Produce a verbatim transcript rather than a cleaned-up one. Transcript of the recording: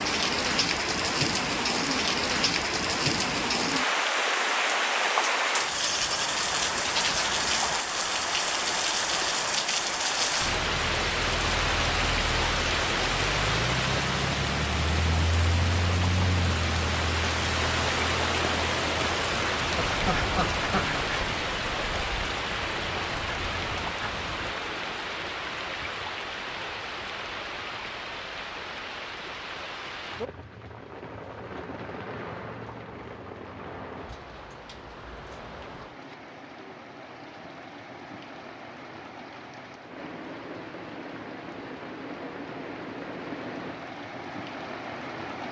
(no speech)